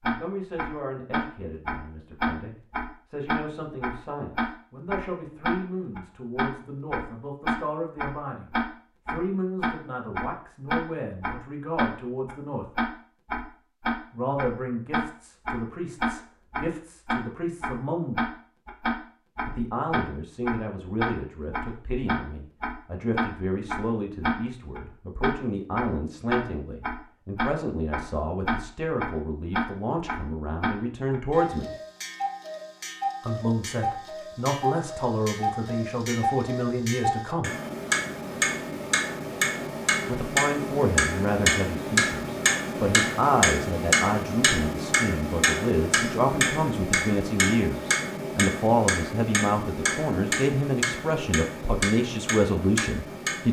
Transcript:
Gomi says you are an educated man, Mr. Prendick. Says you know something of science. When there shall be 3 moons towards the north above the star of the Abiding, 3 moons that neither wax nor wane, but regard towards the north. Rather bring gifts to the priests of Mung. The islanders, seeing that I was really adrift, took pity on me. I drifted very slowly to the eastward, approaching the island slantingly, and presently I saw, with hysterical relief, the launch come around and return towards me. And Mung said, "Not less tolerable to thee shall be the 40 million years to come." With a fine forehead and rather heavy features, but his eyes had that odd drooping of the skin above the lids which often comes with advancing years, and the fall of his heavy mouth at the corners gave him an expression of pugnacious resolution.